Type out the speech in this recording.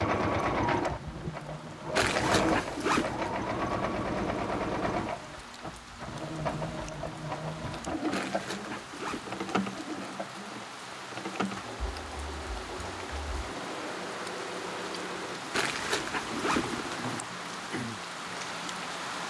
(no speech)